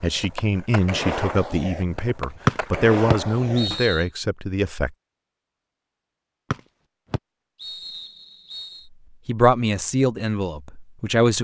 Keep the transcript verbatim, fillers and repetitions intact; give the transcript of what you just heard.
As she came in, she took up the evening paper, but there was no news there except to the effect. He brought me a sealed envelope, which I was to